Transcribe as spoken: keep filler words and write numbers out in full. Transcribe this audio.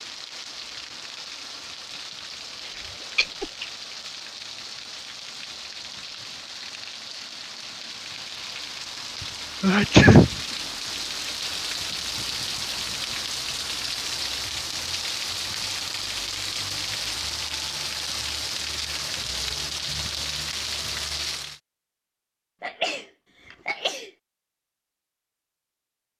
(no speech)